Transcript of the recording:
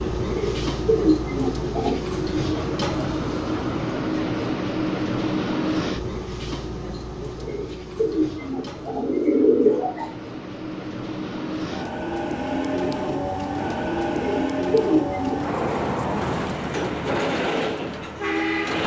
(no speech)